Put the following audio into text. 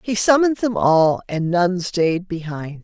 He summoned them all, and none stayed behind.